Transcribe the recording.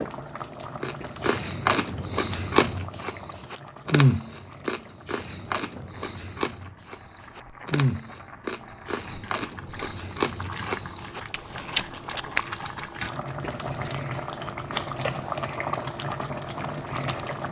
(no speech)